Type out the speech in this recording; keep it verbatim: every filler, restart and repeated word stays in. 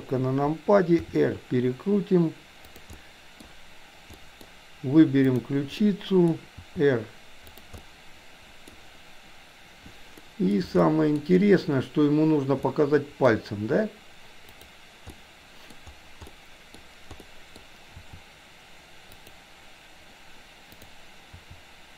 На нампаде R перекрутим, выберем ключицу R. И самое интересное, что ему нужно показать пальцем, да?